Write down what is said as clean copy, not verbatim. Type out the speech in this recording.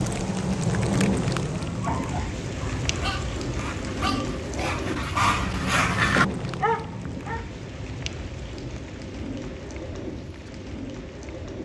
(no speech)